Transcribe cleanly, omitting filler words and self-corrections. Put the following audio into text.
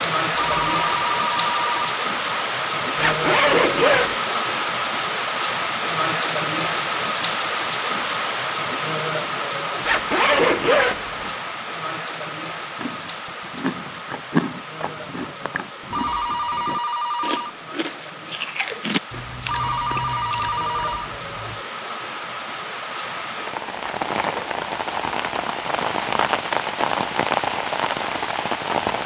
(no speech)